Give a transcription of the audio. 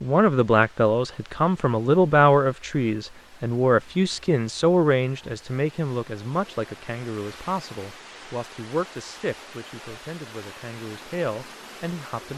One of the blackfellows had come from a little bower of trees, and wore a few skins so arranged as to make him look as much like a kangaroo as possible, whilst he worked a stick which he pretended was a kangaroo's tail, and he hopped